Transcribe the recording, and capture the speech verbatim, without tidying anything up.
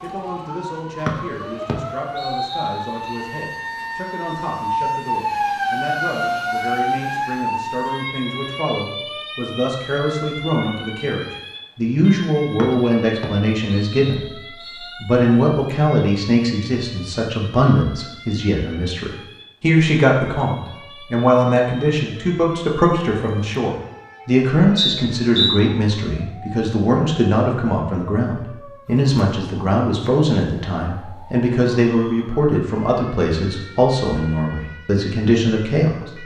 It belonged to this old chap here who was just dropped out of the skies onto his head, chucked it on top and shut the door. And that rug, the very mainspring of the startling things which followed, was thus carelessly thrown onto the carriage. The usual whirlwind explanation is given, but in what locality snakes exist in such abundance is yet a mystery. Here she got becalmed, and while in that condition, two boats approached her from the shore. The occurrence is considered a great mystery because the worms could not have come up from the ground, inasmuch as the ground was frozen at the time, and because they were reported from other places also in Norway. It's a condition of chaos.